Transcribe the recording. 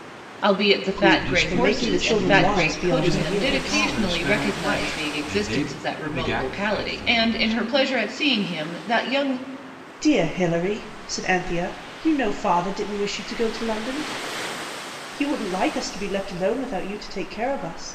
Albeit the fat grey horses and fat grey coachmen did occasionally recognize the existence of that remote locality, and in her pleasure at seeing him, that young... "Dear Hilary," said Anthea, "you know father didn't wish you to go to London. He wouldn't like us to be left alone without you to take care of us."